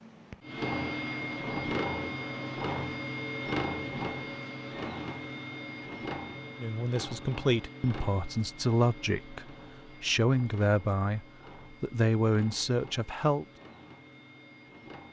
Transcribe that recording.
When this was complete, importance to logic, showing thereby that they were in search of help